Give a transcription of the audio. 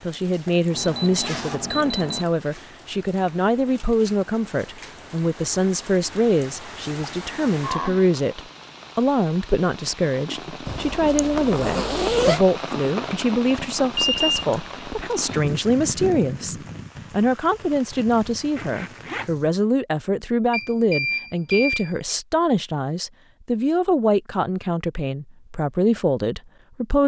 Till she had made herself mistress of its contents, however, she could have neither repose nor comfort, and with the sun's first rays she was determined to peruse it. Alarmed, but not discouraged, she tried it another way. The bolt flew, and she believed herself successful. But how strangely mysterious! And her confidence did not deceive her. Her resolute effort threw back the lid, and gave to her astonished eyes the view of a white cotton counterpane, properly folded, reposing